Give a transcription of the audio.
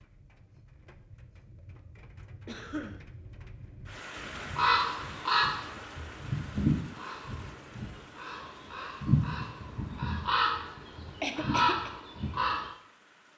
(no speech)